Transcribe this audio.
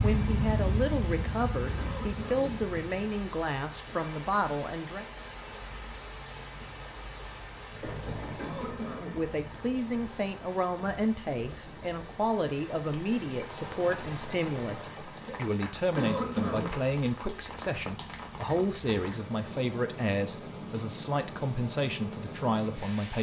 When he had a little recovered, he filled the remaining glass from the bottle and drank with a pleasing faint aroma and taste, and a quality of immediate support and stimulus. He terminated them by playing in quick succession a whole series of my favourite airs as a slight compensation for the trial upon my patience.